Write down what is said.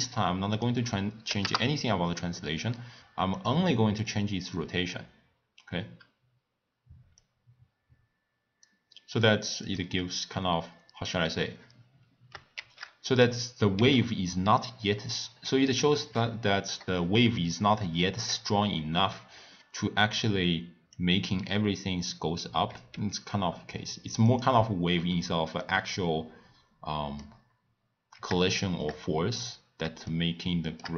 time, I'm not going to change anything about the translation. I'm only going to change its rotation. Okay. So that it gives kind of, how shall I say? So that the wave is not yet, so it shows that the wave is not yet strong enough to actually making everything goes up. It's kind of case. It's more kind of a wave instead of an actual collision or force that making the